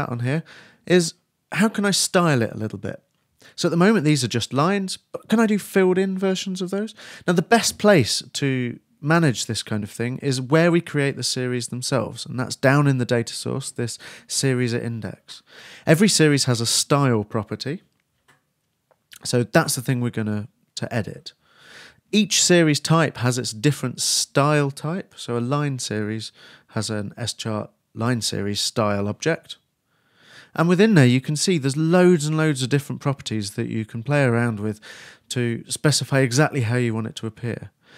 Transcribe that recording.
on here is how can I style it a little bit? So at the moment, these are just lines, but can I do filled-in versions of those? Now, the best place to manage this kind of thing is where we create the series themselves, and that's down in the data source, this series at index. Every series has a style property, so that's the thing we're going to edit. Each series type has its different style type, so a line series has an schart line series style object. And within there you can see there's loads and loads of different properties that you can play around with to specify exactly how you want it to appear.